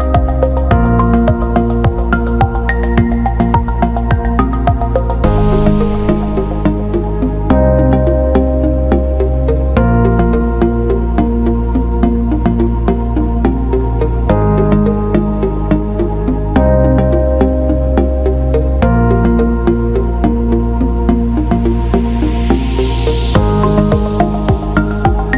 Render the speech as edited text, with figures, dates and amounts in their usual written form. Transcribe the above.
(no speech)